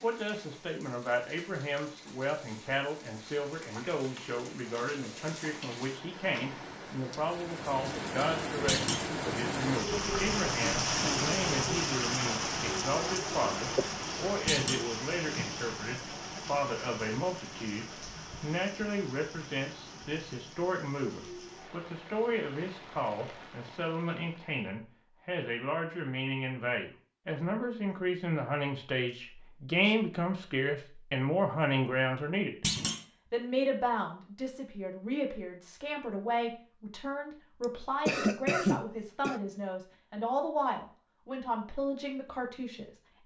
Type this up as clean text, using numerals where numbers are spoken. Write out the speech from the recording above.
What does the statement about Abraham's wealth in cattle and silver and gold show regarding the country from which he came and the probable cause of God's direction for his removal? Abraham, whose name in Hebrew means exalted father, or as it was later interpreted, father of a multitude, naturally represents this historic mover. But the story of his call and settlement in Canaan has a larger meaning and value. As numbers increase in the hunting stage, game becomes scarce and more hunting grounds are needed. That made a bound, disappeared, reappeared, scampered away, returned, replied to the grape shot with his thumb at his nose, and all the while went on pillaging the cartouches